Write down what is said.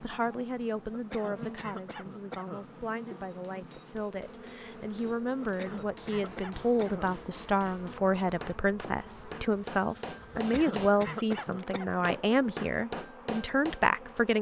But hardly had he opened the door of the cottage when he was almost blinded by the light that filled it, and he remembered what he had been told about the star on the forehead of the princess. To himself, I may as well see something now I am here, and turned back, forgetting